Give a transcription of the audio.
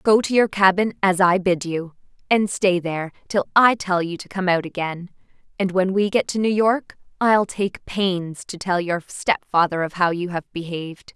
Go to your cabin as I bid you, and stay there till I tell you to come out again. And when we get to New York, I'll take pains to tell your stepfather of how you have behaved.